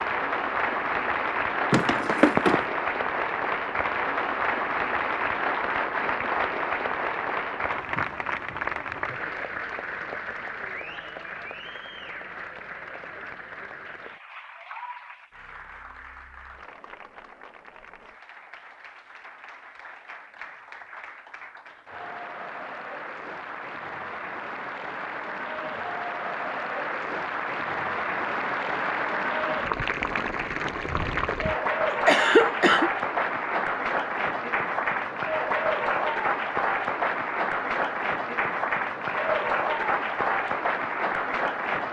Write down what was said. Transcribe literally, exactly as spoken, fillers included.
(no speech)